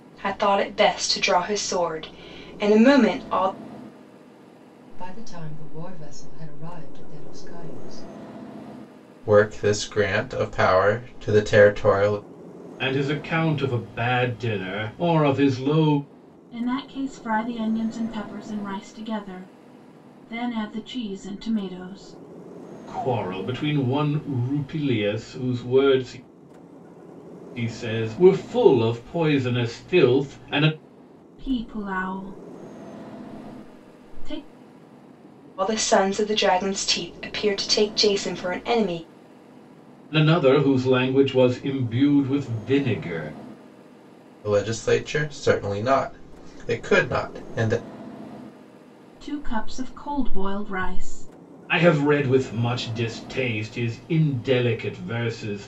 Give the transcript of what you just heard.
had thought it best to draw his sword. In a moment all... By the time the war vessel had arrived at De Los Cayos, work this grant of power to the territorial... And his account of a bad dinner, or of his low... In that case, fry the onions and peppers and rice together. Then add the cheese and tomatoes. Quarrel between one Rupilius, whose words, he says, were full of poisonous filth, and a... Pea pulao. All the sons of the Dragon's Teeth appeared to take Jason for an enemy. Another whose language was imbued with vinegar. The legislature? Certainly not. It could not, and the... 2 cups of cold-boiled rice. I have read with much distaste his indelicate verses,